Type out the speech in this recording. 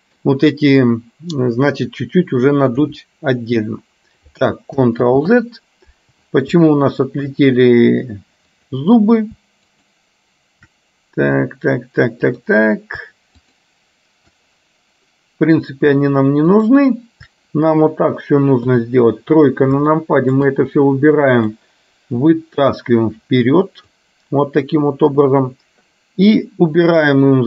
вот эти, значит, чуть-чуть уже надуть отдельно. Так, Ctrl-Z. Почему у нас отлетели зубы? Так. В принципе, они нам не нужны. Нам вот так все нужно сделать. Тройка на нампаде. Мы это все убираем, вытаскиваем вперед. Вот таким вот образом. И убираем им